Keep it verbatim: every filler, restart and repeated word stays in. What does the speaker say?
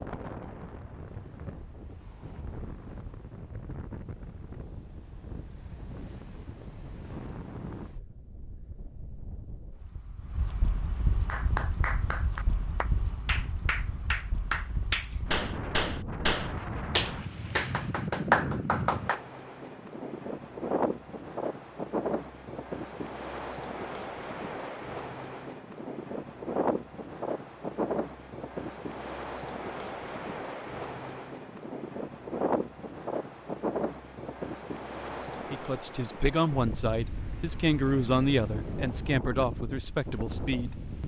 Clutched his pig on one side, his kangaroos on the other, and scampered off with respectable speed.